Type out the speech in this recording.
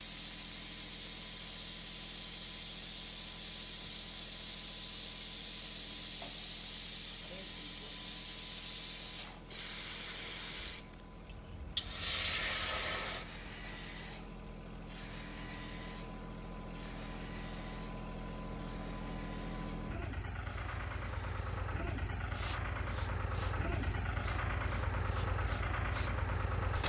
(no speech)